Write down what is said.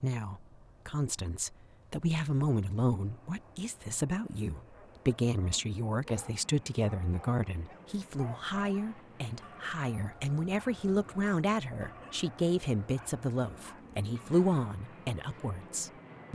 Now, Constance, that we have a moment alone, what is this about you? Began Mr. York as they stood together in the garden. He flew higher and higher, and whenever he looked round at her, she gave him bits of the loaf, and he flew on and upwards.